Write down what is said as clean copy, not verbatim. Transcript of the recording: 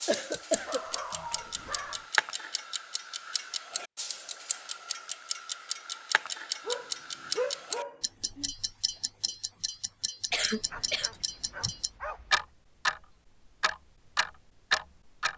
(no speech)